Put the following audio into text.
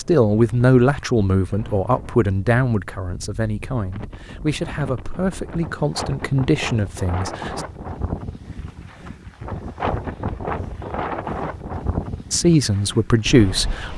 still with no lateral movement or upward and downward currents of any kind. We should have a perfectly constant condition of things, seasons would produce